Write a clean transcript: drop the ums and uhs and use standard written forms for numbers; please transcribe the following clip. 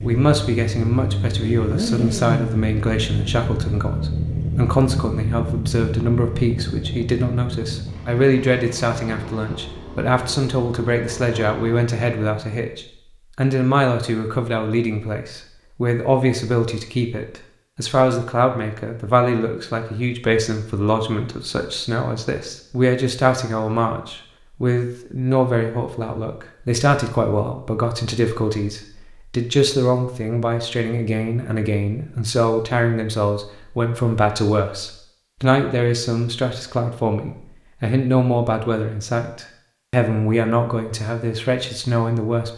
We must be getting a much better view of the southern side of the main glacier than Shackleton got, and consequently have observed a number of peaks which he did not notice. I really dreaded starting after lunch, but after some trouble to break the sledge out, we went ahead without a hitch, and in a mile or two recovered our leading place, with obvious ability to keep it. As far as the Cloudmaker, the valley looks like a huge basin for the lodgement of such snow as this. We are just starting our march, with no very hopeful outlook. They started quite well, but got into difficulties, did just the wrong thing by straining again and again, and so, tiring themselves, went from bad to worse. Tonight there is some stratus cloud forming, a hint no more bad weather in sight. Heaven, we are not going to have this wretched snow in the worst